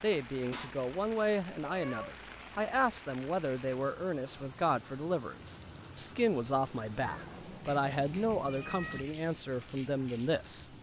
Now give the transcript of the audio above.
they being to go one way, and I another. I asked them whether they were earnest with God for deliverance. The skin was off my back, but I had no other comforting answer from them than this: